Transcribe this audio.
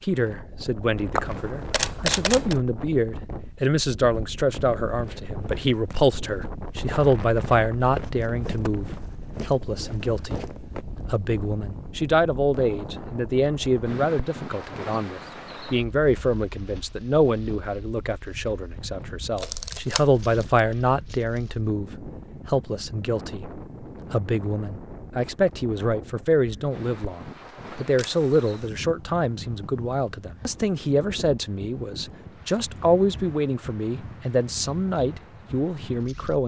"Peter," said Wendy the comforter, "I should love you in the beard." And Mrs. Darling stretched out her arms to him, but he repulsed her. She huddled by the fire, not daring to move, helpless and guilty. A big woman. She died of old age, and at the end she had been rather difficult to get on with, being very firmly convinced that no one knew how to look after children except herself. She huddled by the fire, not daring to move, helpless and guilty. A big woman. I expect he was right, for fairies don't live long, but they are so little that a short time seems a good while to them. The last thing he ever said to me was, "Just always be waiting for me, and then some night you will hear me crowing."